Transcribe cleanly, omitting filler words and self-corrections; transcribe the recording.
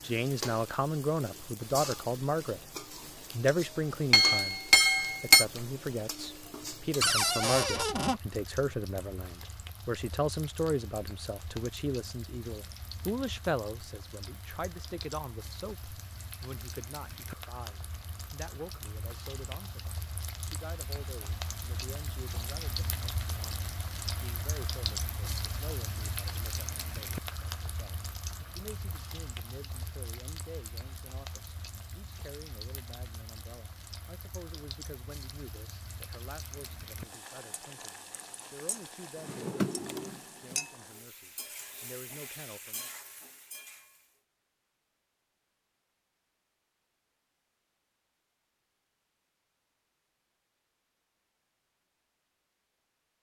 Jane is now a common grown-up with a daughter called Margaret, and every spring cleaning time, except when he forgets, Peter comes for Margaret and takes her to the Neverland, where she tells him stories about himself to which he listens eagerly. "Foolish fellow," says Wendy, "tried to stick it on with soap, and when he could not, he cried. And that woke me, and I sewed it on for him. She died of old age, and at the end she had been rather difficult to honor, being very firm with the things that no one knew how to make up mistakes except herself. You may see the two in Nibs and Curly any day going to an office, each carrying a little bag and an umbrella. I suppose it was because Wendy knew this, that her last words to them would be rather tentative. There were only 2 beds in the room, Jane's and her nurse's, and there was no kennel for me.